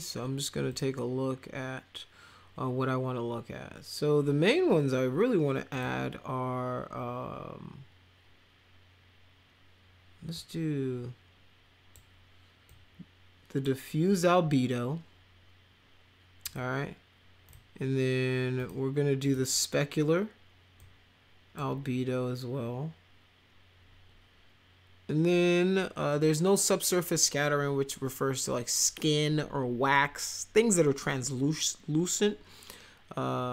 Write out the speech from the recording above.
So I'm just going to take a look at what I want to look at. So the main ones I really want to add are, let's do the diffuse albedo. All right. And then we're going to do the specular albedo as well. And then there's no subsurface scattering, which refers to like skin or wax, things that are translucent.